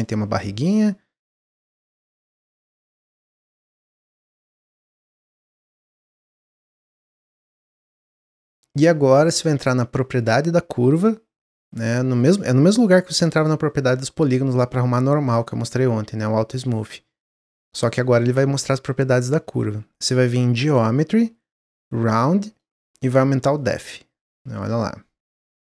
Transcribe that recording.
Tem uma barriguinha. E agora você vai entrar na propriedade da curva, né? É no mesmo lugar que você entrava na propriedade dos polígonos lá para arrumar normal, que eu mostrei ontem, né? O Auto Smooth. Só que agora ele vai mostrar as propriedades da curva. Você vai vir em Geometry, Round e vai aumentar o Depth. Olha lá.